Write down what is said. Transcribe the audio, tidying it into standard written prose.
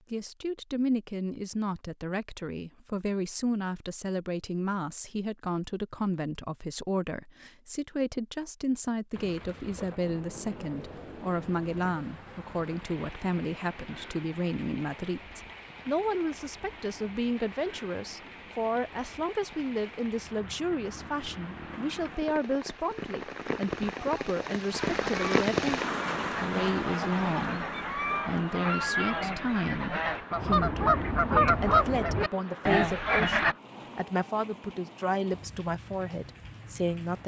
The astute Dominican is not at the rectory, for very soon after celebrating Mass he had gone to the convent of his order, situated just inside the gate of Isabel II, or of Magellan, according to what family happened to be reigning in Madrid. No one will suspect us of being adventurers, for as long as we live in this luxurious fashion, we shall pay our bills promptly, and be proper and respectable in every... The way is long, and there is yet time, he muttered, and fled upon the face of ocean. And my father put his dry lips to my forehead, saying nothing.